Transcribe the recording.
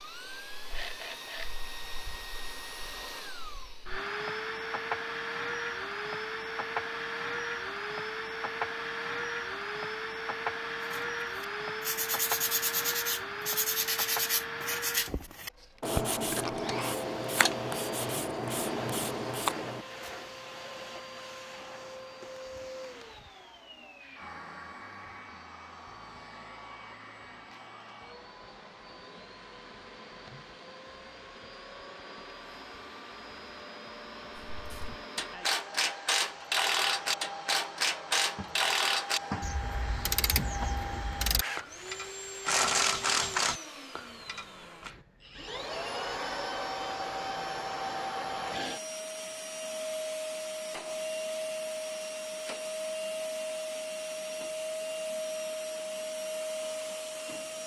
(no speech)